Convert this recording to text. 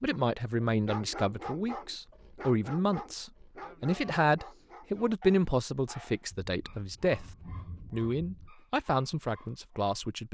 but it might have remained undiscovered for weeks, or even months. And if it had, it would have been impossible to fix the date of his death. New in, I found some fragments of glass which had